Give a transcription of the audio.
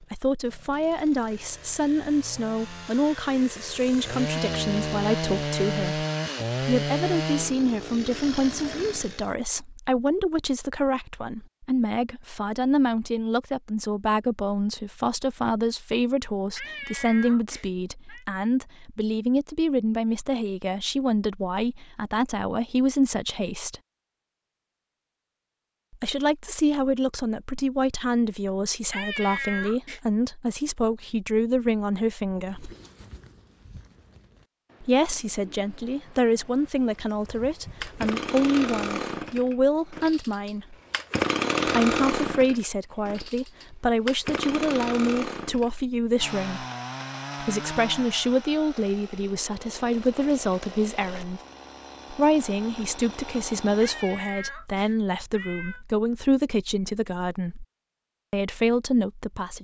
I thought of fire and ice, sun and snow, and all kinds of strange contradictions while I talked to her. "You have evidently seen her from different points of view," said Doris. "I wonder which is the correct one." And Meg, far down the mountain, looked up and saw Bag o' Bones, her foster father's favourite horse, descending with speed, and, believing it to be ridden by Mr. Hager, she wondered why, at that hour, he was in such haste. "I should like to see how it looks on that pretty white hand of yours," he said laughingly, and, as he spoke, he drew the ring on her finger. "Yes," he said gently, "there is one thing that can alter it, and only one, your will and mine." "I am half afraid," he said quietly, "but I wish that you would allow me to offer you this ring." His expression assured the old lady that he was satisfied with the result of his errand. Rising, he stooped to kiss his mother's forehead, then left the room, going through the kitchen to the garden. They had failed to note the passage.